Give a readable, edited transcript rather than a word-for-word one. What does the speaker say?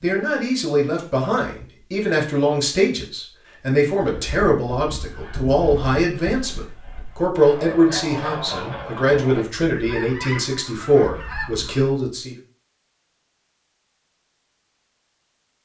They are not easily left behind, even after long stages, and they form a terrible obstacle to all high advancement. Corporal Edward C. Hobson, a graduate of Trinity in 1864, was killed at Cedar.